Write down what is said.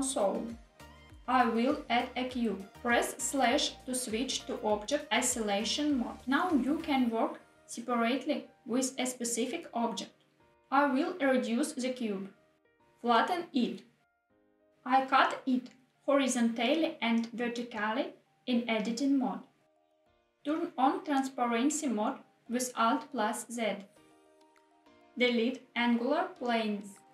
console. I will add a cube. Press / to switch to object isolation mode. Now you can work separately with a specific object. I will reduce the cube. Flatten it. I cut it horizontally and vertically in editing mode. Turn on transparency mode with Alt+Z. Delete angular planes.